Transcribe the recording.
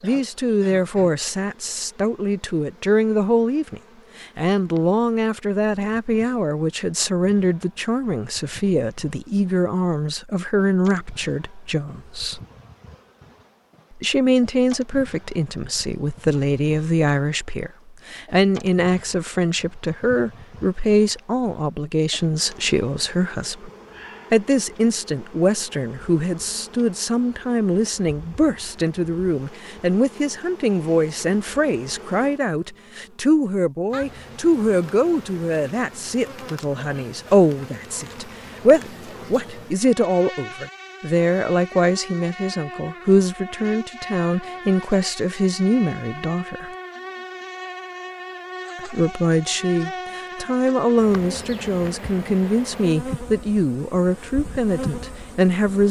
These two, therefore, sat stoutly to it during the whole evening, and long after that happy hour which had surrendered the charming Sophia to the eager arms of her enraptured Jones. She maintains a perfect intimacy with the lady of the Irish peer, and in acts of friendship to her repays all obligations she owes her husband. At this instant Western, who had stood some time listening, burst into the room, and with his hunting voice and phrase cried out, "To her, boy, to her, go to her, that's it, little honeys, oh, that's it. Well, what, is it all over?" There likewise he met his uncle, who was returned to town in quest of his new-married daughter. Replied she, "Time alone, Mr. Jones, can convince me that you are a true penitent, and have